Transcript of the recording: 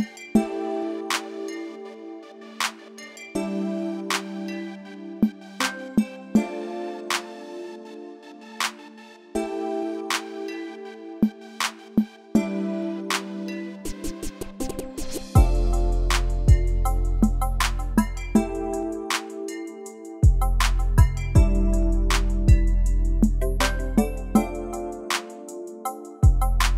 (no speech)